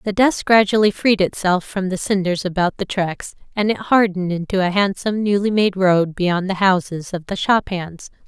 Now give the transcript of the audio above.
The dust gradually freed itself from the cinders about the tracks, and it hardened into a handsome, newly made road beyond the houses of the shop hands.